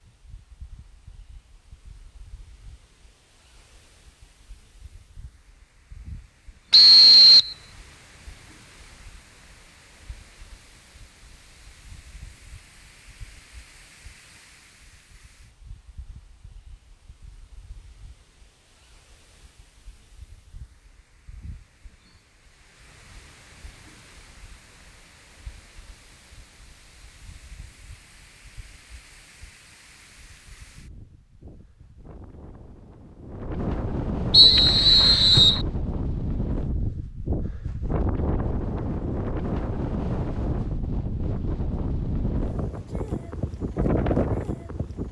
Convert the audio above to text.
(no speech)